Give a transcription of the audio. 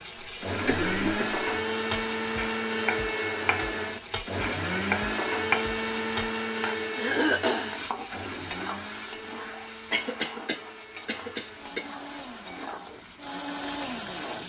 (no speech)